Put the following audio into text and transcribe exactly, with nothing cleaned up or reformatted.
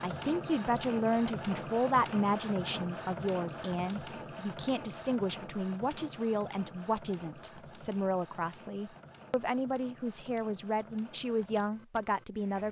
I think you'd better learn to control that imagination of yours, Anne, if you can't distinguish between what is real and what isn't," said Marilla crossly. "I knew of anybody whose hair was red when she was young but got to be another